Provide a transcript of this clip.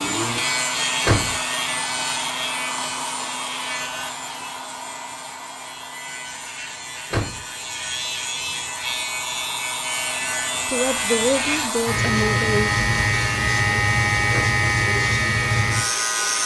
Towards the wilderness birds and waterways.